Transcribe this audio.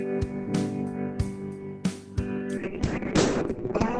(no speech)